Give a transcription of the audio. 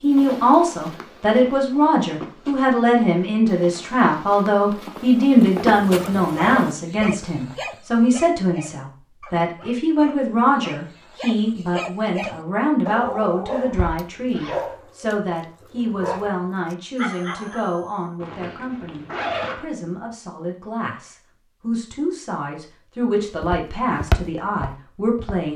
He knew also that it was Roger who had led him into this trap, although he deemed it done with no malice against him. So he said to himself that if he went with Roger, he but went a roundabout road to the dry tree, so that he was well nigh choosing to go on with their company. A prism of solid glass, whose two sides, through which the light passed to the eye, were plain